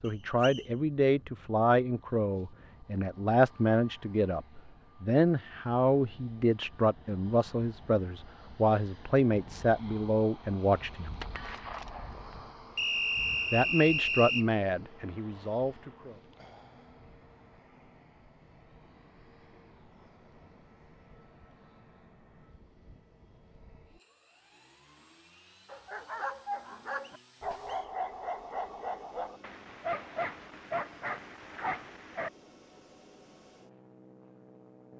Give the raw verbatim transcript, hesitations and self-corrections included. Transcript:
so he tried every day to fly and crow, and at last managed to get up. Then how he did strut and rustle his feathers, while his playmates sat below and watched him. That made Strut mad, and he resolved to crow.